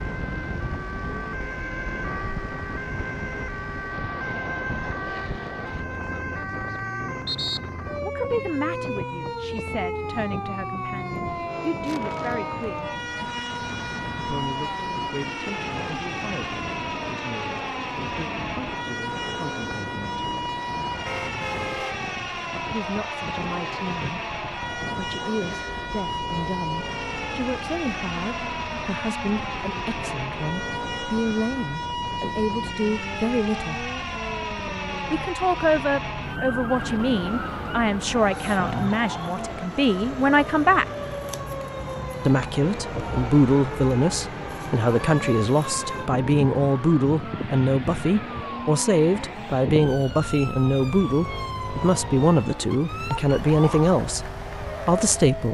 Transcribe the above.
What can be the matter with you? She said, turning to her companion. You do look very queer. Tony looked with great attention and he admired her. His mirror was greatly comfortable contemplating it. It is not such a mighty woman, but she is deaf and dumb. She works very hard. Her husband, an excellent one, being lame and able to do very little. We can talk over what you mean. I am sure I cannot imagine what it can be when I come back. Immaculate and boodle villainous, and how the country is lost by being all boodle and no Buffy, or saved by being all Buffy and no boodle. It must be one of the two, and cannot be anything else. Are the staples